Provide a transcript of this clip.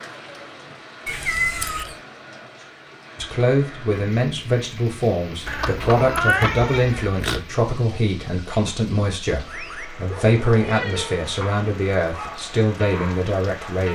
Clothed with immense vegetable forms, the product of the double influence of tropical heat and constant moisture, a vapoury atmosphere surrounded the earth, still veiling the direct rays